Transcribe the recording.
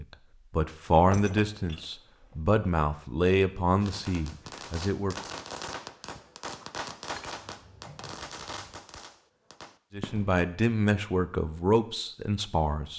But far in the distance, Budmouth lay upon the sea, as it were positioned by a dim meshwork of ropes and spars.